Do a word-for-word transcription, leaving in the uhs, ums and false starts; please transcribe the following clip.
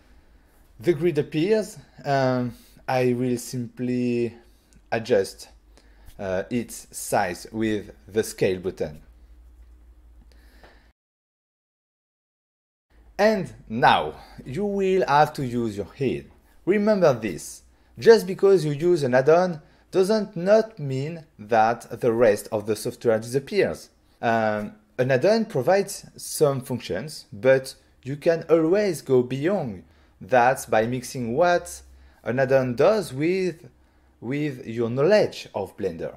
the grid appears. Um, I will simply adjust uh, its size with the scale button. And now you will have to use your head. Remember this, just because you use an add-on doesn't not mean that the rest of the software disappears. Um, an add-on provides some functions, but you can always go beyond that by mixing what an add-on does with, with your knowledge of Blender.